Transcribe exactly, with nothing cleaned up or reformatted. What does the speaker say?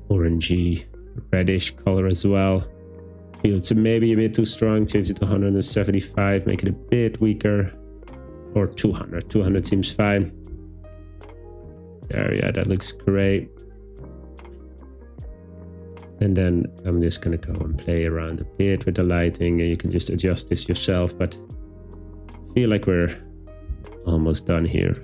orangey reddish color as well. It's maybe a bit too strong. Change it to one hundred seventy-five, make it a bit weaker, or two hundred. two hundred seems fine. There, yeah, that looks great. And then I'm just gonna go and play around a bit with the lighting, and you can just adjust this yourself, but I feel like we're almost done here.